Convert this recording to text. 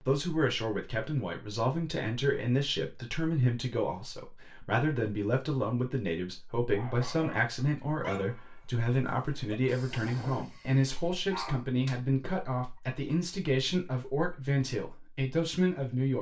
Those who were ashore with Captain White, resolving to enter in this ship, determined him to go also, rather than be left alone with the natives, hoping, by some accident or other, to have an opportunity of returning home. And his whole ship's company had been cut off at the instigation of Ort Van Til, a Dutchman of New York.